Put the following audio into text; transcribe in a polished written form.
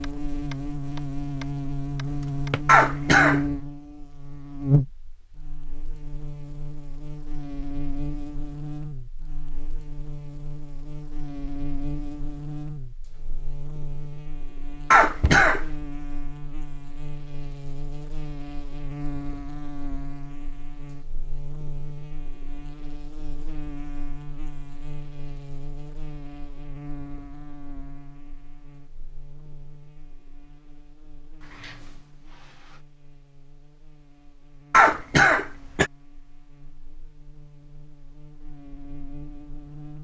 (no speech)